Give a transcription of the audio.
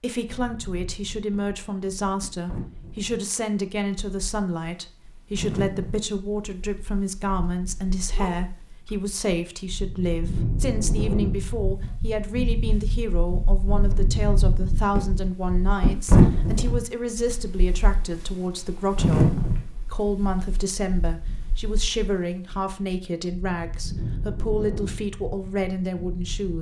If he clung to it, he should emerge from disaster. He should ascend again into the sunlight. He should let the bitter water drip from his garments and his hair. He was saved, he should live. Since the evening before, he had really been the hero of one of the tales of the 1001 Nights, and he was irresistibly attracted towards the grotto. Cold month of December. She was shivering, half naked, in rags. Her poor little feet were all red in their wooden shoes.